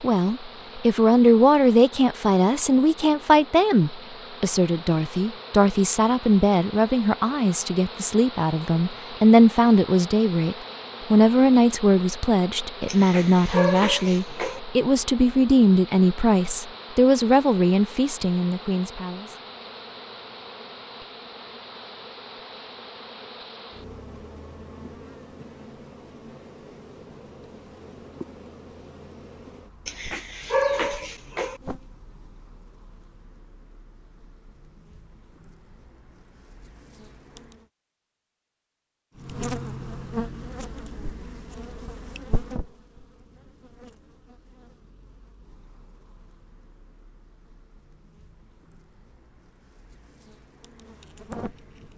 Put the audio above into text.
Well, if we're underwater, they can't fight us, and we can't fight them, asserted Dorothy. Dorothy sat up in bed, rubbing her eyes to get the sleep out of them, and then found it was daybreak. Whenever a knight's word was pledged, it mattered not how rashly, it was to be redeemed at any price. There was revelry and feasting in the Queen's palace.